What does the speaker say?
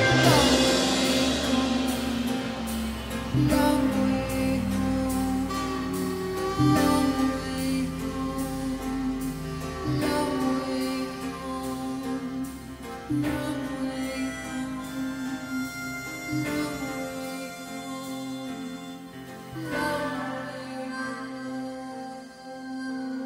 (no speech)